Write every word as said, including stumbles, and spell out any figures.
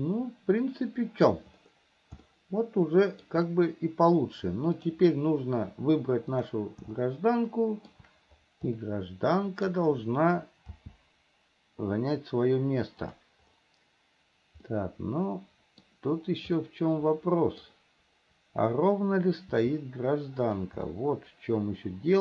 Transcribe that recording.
Ну, в принципе, тем. Вот уже как бы и получше. Но теперь нужно выбрать нашу гражданку. И гражданка должна занять свое место. Так, ну, тут еще в чем вопрос. А ровно ли стоит гражданка? Вот в чем еще дело.